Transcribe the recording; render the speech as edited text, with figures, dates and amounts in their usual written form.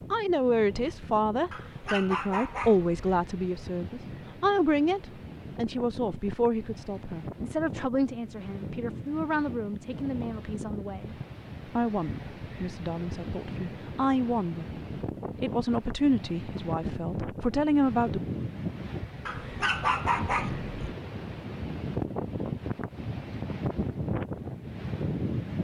I know where it is, father, Wendy cried, always glad to be of service. I'll bring it. And she was off before he could stop her. Instead of troubling to answer him, Peter flew around the room, taking the mantelpiece on the way. I wonder, Mr. Darling said thoughtfully. I wonder. It was an opportunity, his wife felt, for telling him about the...